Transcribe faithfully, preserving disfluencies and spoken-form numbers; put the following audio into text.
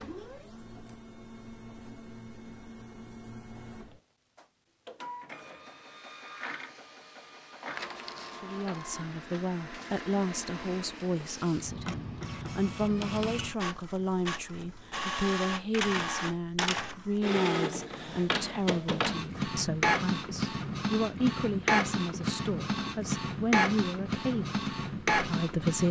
the other side of the well. At last a hoarse voice answered him, and from the hollow trunk of a lime tree appeared a hideous man with green eyes and terrible teeth. "So, Hans, you are equally handsome as a stork as when you were a cave," replied the vizir.